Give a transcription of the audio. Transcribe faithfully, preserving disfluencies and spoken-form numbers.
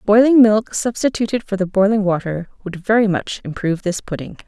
Boiling milk substituted for the boiling water would very much improve this pudding.